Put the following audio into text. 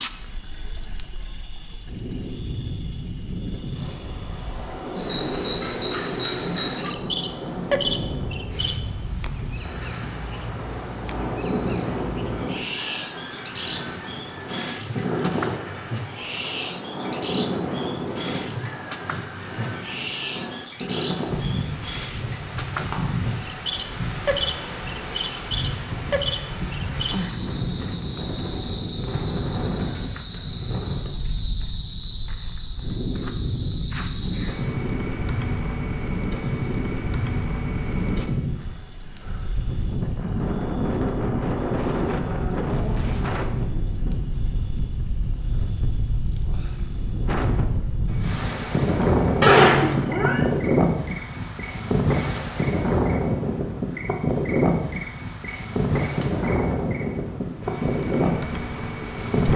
(no speech)